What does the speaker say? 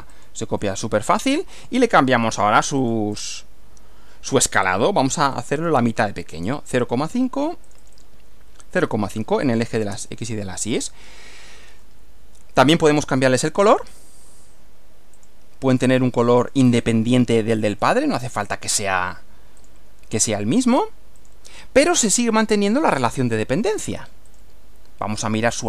Se copia súper fácil. Y le cambiamos ahora su escalado. Vamos a hacerlo la mitad de pequeño. 0,5. 0,5 en el eje de las X y de las Y. También podemos cambiarles el color. Pueden tener un color independiente del padre. No hace falta que sea el mismo. Pero se sigue manteniendo la relación de dependencia. Vamos a mirar su